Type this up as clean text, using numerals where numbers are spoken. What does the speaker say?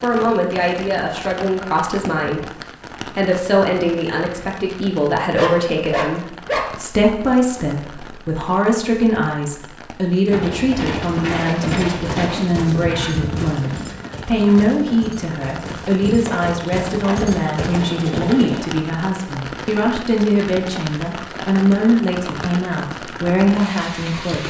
For a moment the idea of struggling crossed his mind, and of so ending the unexpected evil that had overtaken him. Step by step, with horror-stricken eyes, Alida retreated from the man to whose protection and embrace she had flown. Paying no heed to her, Alida's eyes rested on the man whom she had believed to be her husband. He rushed into her bedchamber, and a moment later came out, wearing her hat and cloak.